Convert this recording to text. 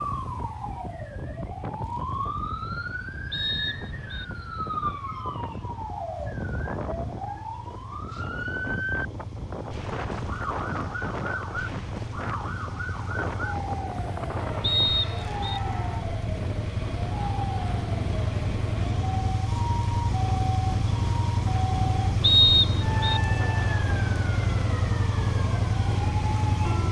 (no speech)